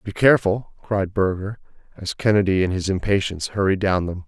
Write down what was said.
"Be careful," cried Burger, as Kennedy in his impatience hurried down them.